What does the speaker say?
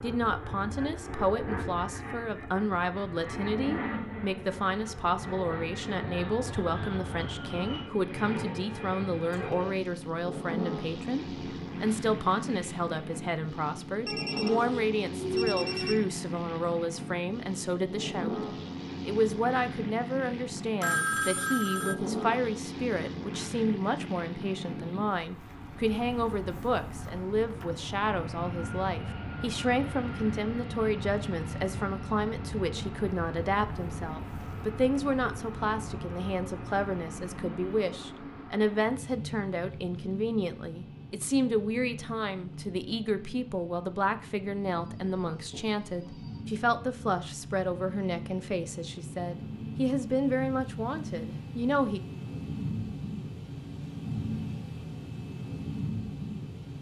Did not Pontanus, poet and philosopher of unrivaled Latinity, make the finest possible oration at Naples to welcome the French king, who had come to dethrone the learned orator's royal friend and patron? And still Pontanus held up his head and prospered. The warm radiance thrilled through Savonarola's frame, and so did the shout. It was what I could never understand, that he, with his fiery spirit, which seemed much more impatient than mine, could hang over the books and live with shadows all his life. He shrank from condemnatory judgments as from a climate to which he could not adapt himself. But things were not so plastic in the hands of cleverness as could be wished, and events had turned out inconveniently. It seemed a weary time to the eager people while the black figure knelt and the monks chanted. She felt the flush spread over her neck and face as she said, "He has been very much wanted. You know he..."